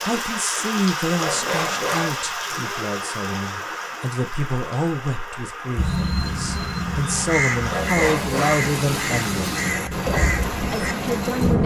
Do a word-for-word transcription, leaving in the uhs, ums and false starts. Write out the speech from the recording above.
I can see they are stretched out, replied Solomon, and the people all wept with grief at this, and Solomon howled louder than anyone. As he had done when